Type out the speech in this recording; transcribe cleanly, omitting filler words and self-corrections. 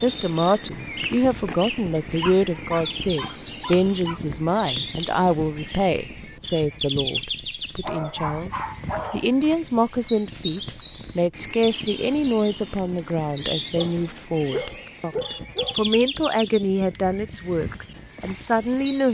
Mr. Martin, you have forgotten that the word of God says, 'Vengeance is mine, and I will repay, saith the Lord,'" put in Charles. The Indians' moccasined feet made scarcely any noise upon the ground as they moved forward. For mental agony had done its work, and suddenly